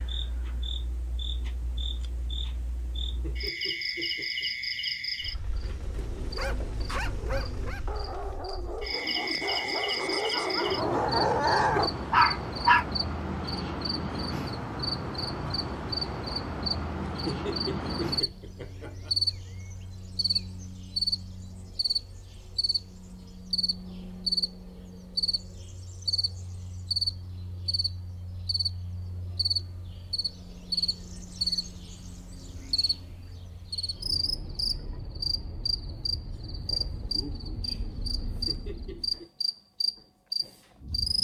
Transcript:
(no speech)